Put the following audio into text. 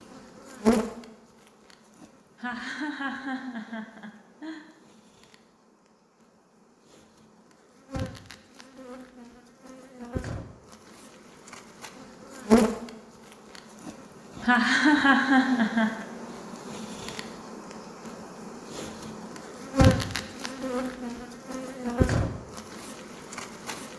(no speech)